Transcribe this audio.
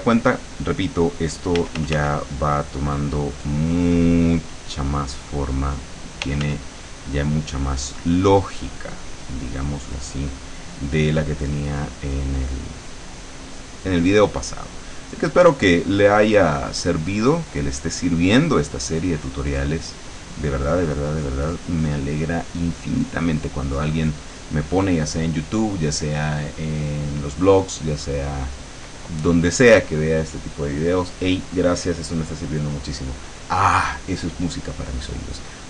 cuenta, repito, esto ya va tomando mucha más forma, tiene ya mucha más lógica, digámoslo así, de la que tenía en el video pasado. Así que espero que le haya servido, que le esté sirviendo esta serie de tutoriales. De verdad me alegra infinitamente cuando alguien me pone, ya sea en YouTube, ya sea en los blogs, ya sea donde sea que vea este tipo de videos. Hey, gracias, esto me está sirviendo muchísimo. Eso es música para mis oídos.